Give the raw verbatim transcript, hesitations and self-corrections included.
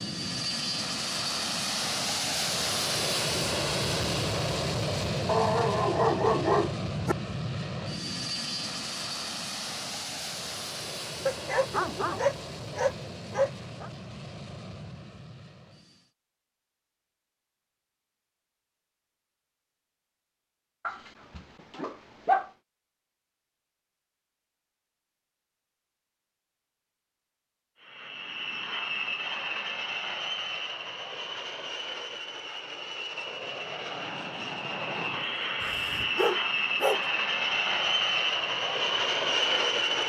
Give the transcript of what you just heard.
(no speech)